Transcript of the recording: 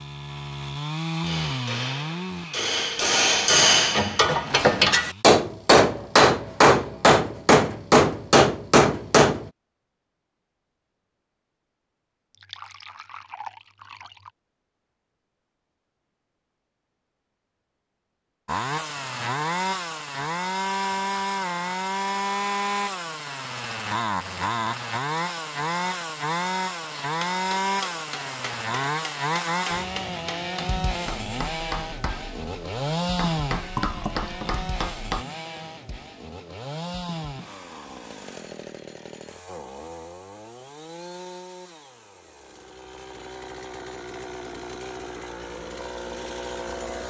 (no speech)